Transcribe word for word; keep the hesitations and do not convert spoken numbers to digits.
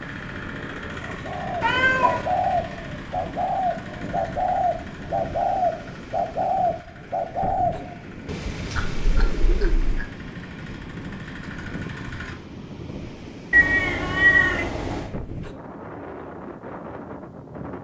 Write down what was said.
(no speech)